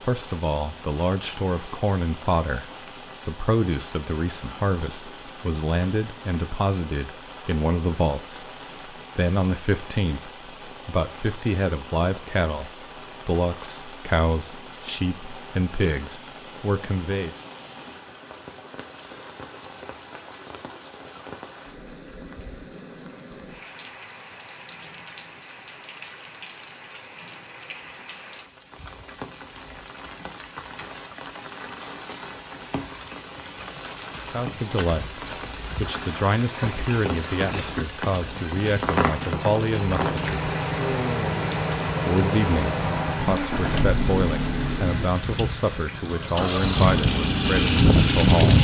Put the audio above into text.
First of all, the large store of corn and fodder, the produce of the recent harvest, was landed and deposited in one of the vaults. Then on the 15th, about 50 head of live cattle, bullocks, cows, sheep, and pigs were conveyed. Shouts of delight, which the dryness and purity of the atmosphere caused to re-echo like a volley of musketry. Towards evening, pots were set boiling, and a bountiful supper to which all were invited was spread in the central hall.